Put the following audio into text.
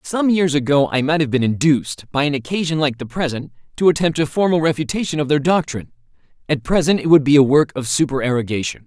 Some years ago, I might have been induced, by an occasion like the present, to attempt a formal refutation of their doctrine. At present, it would be a work of supererogation.